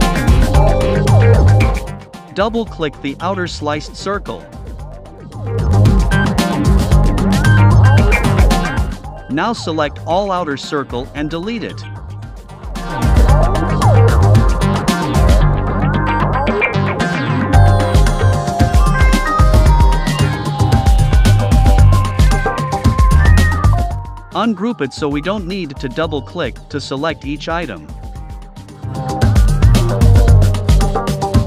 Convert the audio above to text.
Double-click the outer sliced circle. Now select all outer circle and delete it. Ungroup it so we don't need to double-click to select each item.